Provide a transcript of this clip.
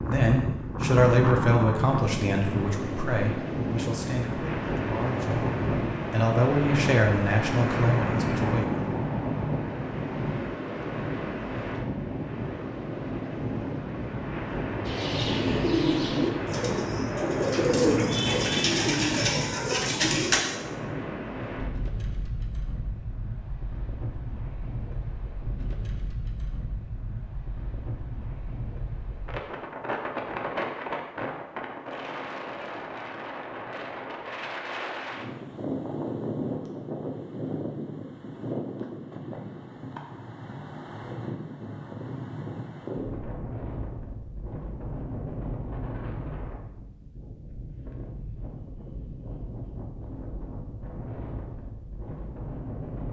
Then, should our labor fail to accomplish the end for which we pray, we shall stand equipped with the bar of Jehovah, and although we may share in the national calamities which await